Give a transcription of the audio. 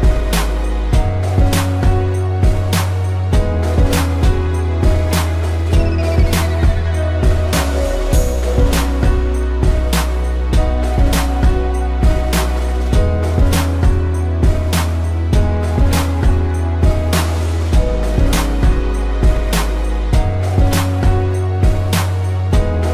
(no speech)